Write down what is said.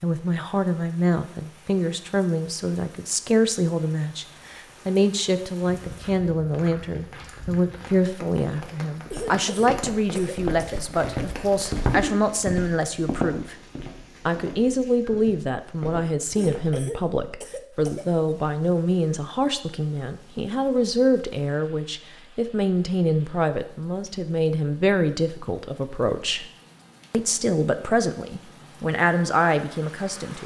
and with my heart in my mouth and fingers trembling so that I could scarcely hold a match, I made shift to light the candle in the lantern and went fearfully after him. I should like to read you a few letters, but, of course, I shall not send them unless you approve. I could easily believe that from what I had seen of him in public, for though by no means a harsh-looking man, he had a reserved air which, if maintained in private, must have made him very difficult of approach. Wait still, but presently, when Adam's eye became accustomed to